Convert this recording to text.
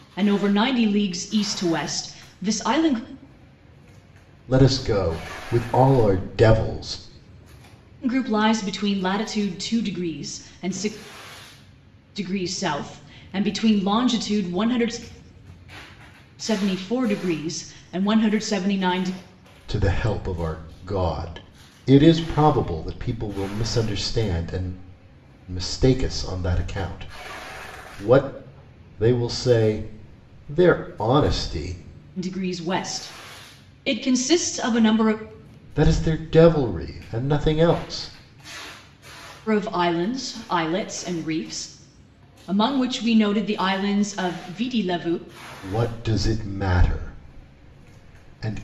and over 90 leagues east to west, this island... Let us go, with all our devils. Group lies between latitude 2 degrees and 6 degrees south, and between longitude 174 degrees and 179 to the help of our God. It is probable that people will misunderstand and mistake us on that account. What they will say, their honesty... degrees west. It consists of a number of... That is their devilry, and nothing else. ...of islands, islets, and reefs, among which we noted the islands of Viti Levu. What does it matter?